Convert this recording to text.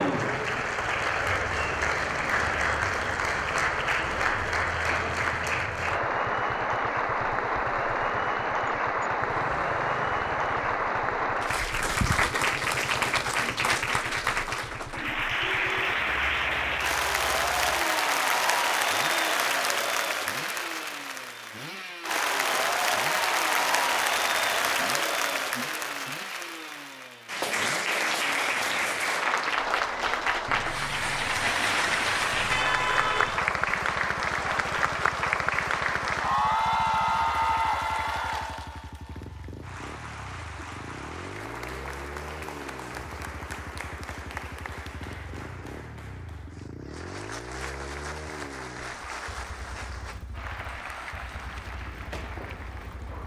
(no speech)